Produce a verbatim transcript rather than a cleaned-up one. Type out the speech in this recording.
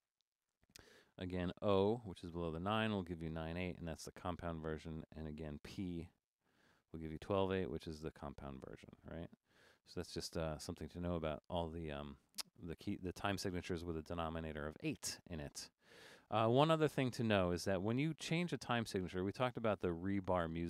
Again, O, which is below the nine, will give you nine eight, and that's the compound version. And again, P will give you twelve eight, which is the compound version, right? So that's just uh, something to know about all the um, the key the time signatures with a denominator of eight in it. Uh, one other thing to know is that when you change a time signature, we talked about the rebar music.